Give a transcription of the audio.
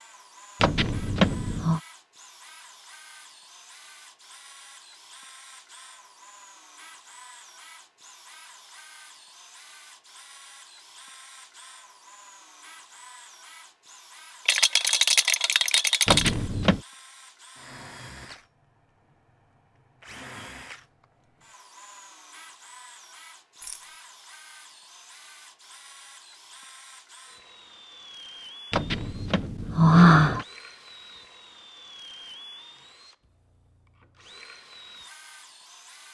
(no speech)